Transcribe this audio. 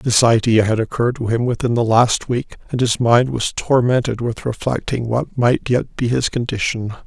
This idea had occurred to him within the last week, and his mind was tormented with reflecting what might yet be his condition.